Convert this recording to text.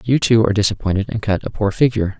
You two are disappointed and cut a poor figure.